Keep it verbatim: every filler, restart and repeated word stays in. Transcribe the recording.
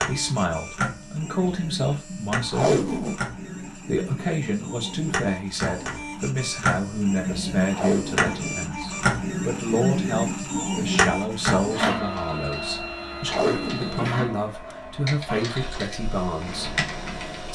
He smiled and called himself my servant. The occasion was too fair, he said, for Miss Howe, who never spared him to let it pass. But Lord help the shallow souls of the Harlowes, which acted upon her love to her favourite Betty Barnes.